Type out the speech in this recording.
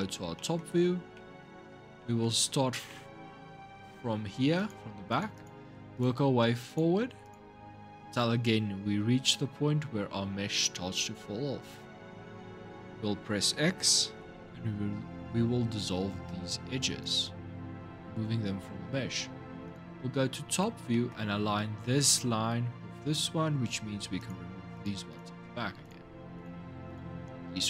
to our top view. We will start from here, from the back, work our way forward until again we reach the point where our mesh starts to fall off. We'll press X and we will dissolve these edges, moving them from the mesh. We'll go to top view and align this line with this one, which means we can remove these ones at the back again. These